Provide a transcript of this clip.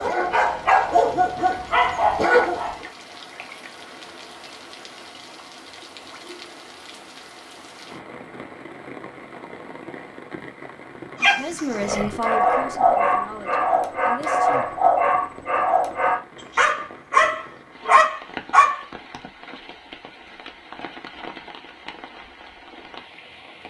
Mesmerism followed crucible phrenology, and this too.